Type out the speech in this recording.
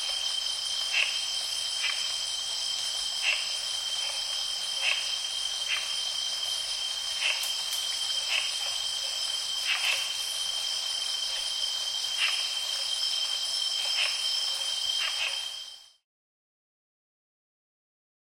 (no speech)